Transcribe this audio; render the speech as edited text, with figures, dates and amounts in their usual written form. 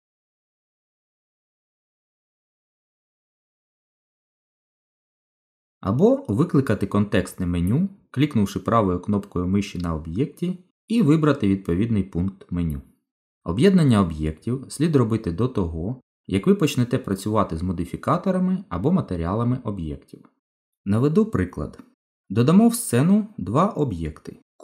Або викликати контекстне меню, клікнувши правою кнопкою миші на об'єкті і вибрати відповідний пункт меню. Об'єднання об'єктів слід робити до того, як ви почнете працювати з модифікаторами або матеріалами об'єктів. Наведу приклад. Додамо в сцену два об'єкти